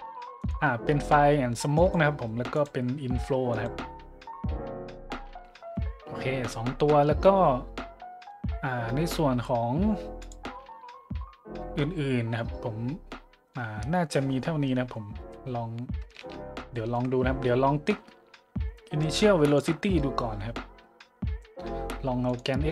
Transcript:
เป็นไฟand smoke นะครับผมแล้วก็เป็น inflow นะครับโอเค2ตัวแล้วก็ในส่วนของอื่นๆนะครับผมน่าจะมีเท่านี้นะผมเดี๋ยวลองดูนะครับเดี๋ยวลองติ๊ก initial velocity ดูก่อนครับลองเอาแกน